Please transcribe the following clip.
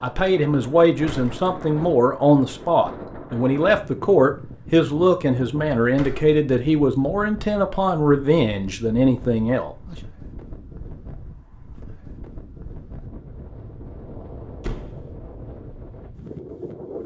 I paid him his wages and something more on the spot; and when he left the court, his look and his manner indicated that he was more intent upon revenge than anything else.